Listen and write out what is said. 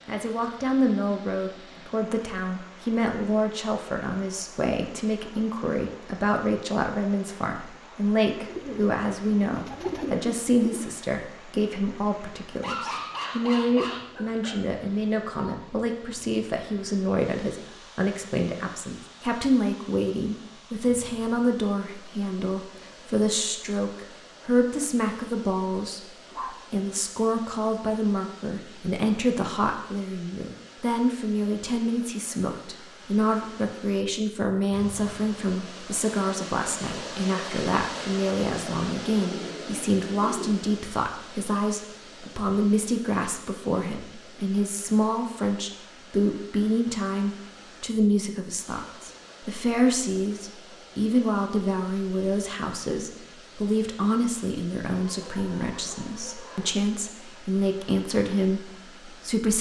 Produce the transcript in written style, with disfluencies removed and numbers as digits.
As he walked down the mill road toward the town, he met Lord Chelford on his way to make inquiry about Rachel at Redmond's farm, and Lake, who, as we know, had just seen his sister, gave him all particulars. He merely mentioned it and made no comment, but Lake perceived that he was annoyed at his unexplained absence. Captain Lake, waiting, with his hand on the door handle for the stroke, heard the smack of the balls and the score called by the marker, and entered the hot, glaring room. Then, for nearly 10 minutes he smoked, an odd recreation for a man suffering from the cigars of last night, and after that, for nearly as long again, he seemed lost in deep thought, his eyes upon the misty grass before him, and his small French boot beating time to the music of his thoughts. The Pharisees, even while devouring widows' houses, believed honestly in their own supreme righteousness. And chance and Lake answered him superciliously.